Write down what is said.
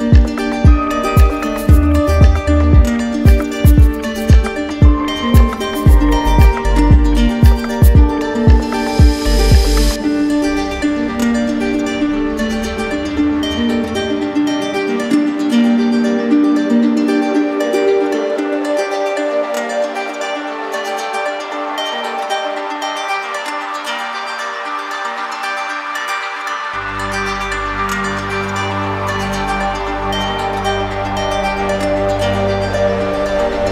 (no speech)